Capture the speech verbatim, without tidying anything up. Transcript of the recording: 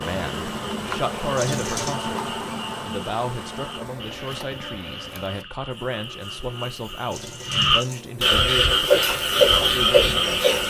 man, shot far ahead of her consort. The bow had struck among the shoreside trees, and I had caught a branch and swung myself out, and plunged into the haze.